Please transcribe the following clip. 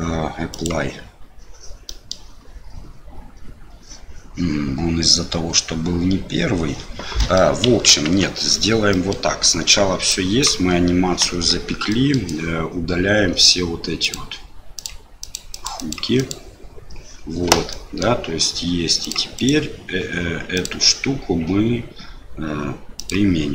Apply. Он из-за того, что был не первый. В общем, нет, сделаем вот так. Сначала все есть, мы анимацию запекли, удаляем все вот эти вот хуки. Вот, да, то есть. И теперь эту штуку мы применим.